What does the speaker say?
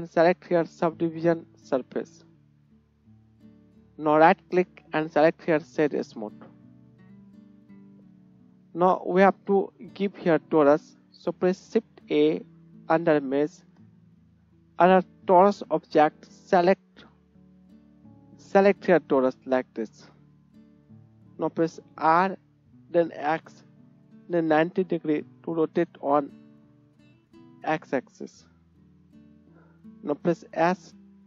select here subdivision surface. Now right click and select here set S mode. Now we have to give here torus, so press Shift A under mesh. Under torus object, select here torus like this. Now press R, then X, then 90 degree to rotate on X axis. Now press S